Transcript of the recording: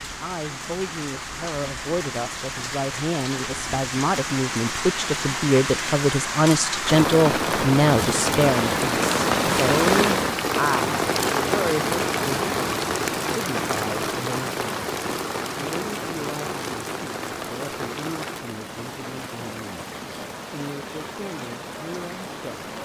I boldly avoided us with his right hand with a spasmodic movement, twitched at the beard that covered his honest, gentle, and now despairing face. So,